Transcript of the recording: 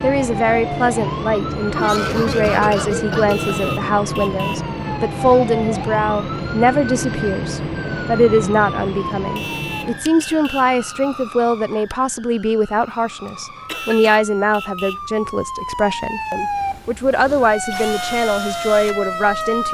There is a very pleasant light in Tom's blue-gray eyes as he glances at the house windows, but fold in his brow never disappears, but it is not unbecoming. It seems to imply a strength of will that may possibly be without harshness, when the eyes and mouth have their gentlest expression, which would otherwise have been the channel his joy would have rushed into.